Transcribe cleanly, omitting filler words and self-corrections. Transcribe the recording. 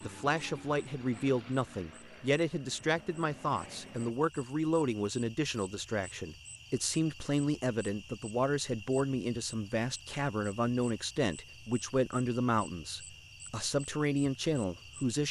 The flash of light had revealed nothing, yet it had distracted my thoughts, and the work of reloading was an additional distraction. It seemed plainly evident that the waters had bored me into some vast cavern of unknown extent, which went under the mountains. A subterranean channel, whose